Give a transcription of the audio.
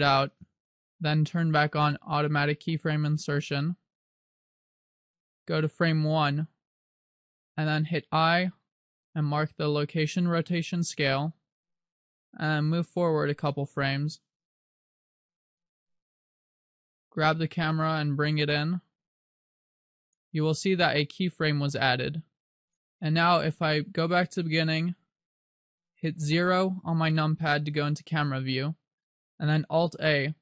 out, then turn back on automatic keyframe insertion. Go to frame 1, and then hit I, and mark the location rotation scale, and move forward a couple frames. Grab the camera and bring it in. You will see that a keyframe was added. And now if I go back to the beginning, hit 0 on my numpad to go into camera view, and then Alt-A